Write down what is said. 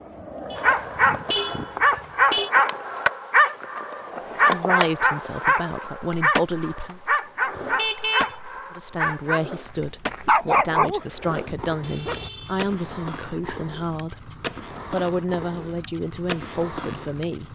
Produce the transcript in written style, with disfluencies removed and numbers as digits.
He writhed himself about like one in bodily pain. Understand where he stood, what damage the strike had done him. I am but uncouth and hard, but I would never have led you into any falsehood for me.